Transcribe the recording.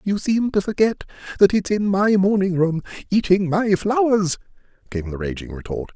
"You seem to forget that it's in my morning-room, eating my flowers," came the raging retort.